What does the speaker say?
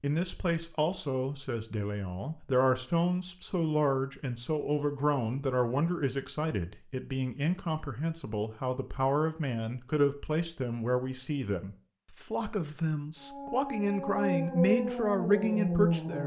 "In this place also," says De Leon, "there are stones so large and so overgrown that our wonder is excited, it being incomprehensible how the power of man could have placed them where we see them." "Flock of them, squawking and crying, made for our rigging and perch there.